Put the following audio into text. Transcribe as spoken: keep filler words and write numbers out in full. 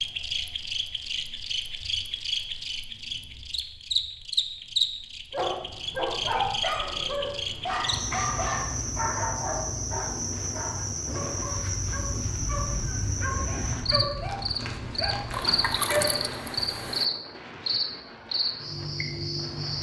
(no speech)